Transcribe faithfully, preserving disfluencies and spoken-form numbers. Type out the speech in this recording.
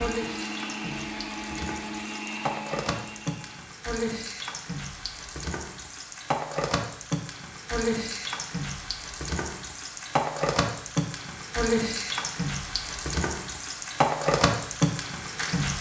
Olha. Olha. Olha. Olha.